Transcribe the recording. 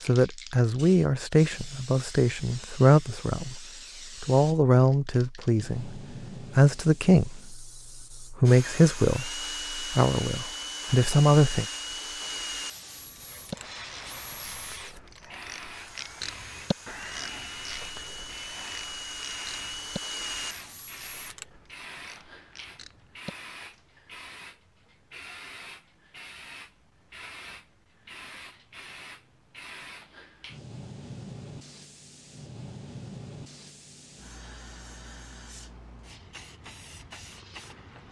so that as we are station above station throughout this realm, to all the realm 'tis pleasing, as to the king, who makes his will our will, and if some other thing.